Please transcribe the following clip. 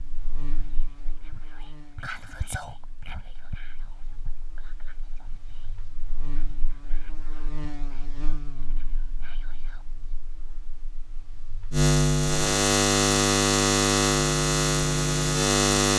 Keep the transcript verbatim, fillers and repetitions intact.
(no speech)